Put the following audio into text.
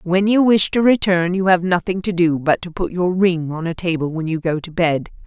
When you wish to return, you have nothing to do but to put your ring on a table when you go to bed.